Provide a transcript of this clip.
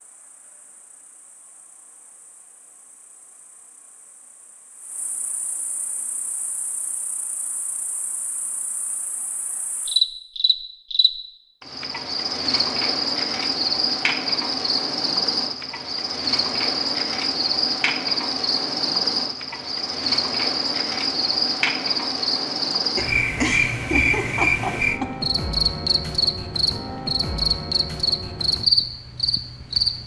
(no speech)